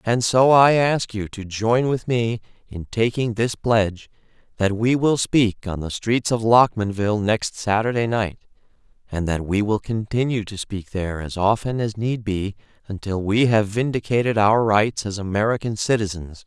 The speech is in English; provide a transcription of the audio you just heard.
And so I ask you to join with me in taking this pledge that we will speak on the streets of Lockmanville next Saturday night, and that we will continue to speak there as often as need be until we have vindicated our rights as American citizens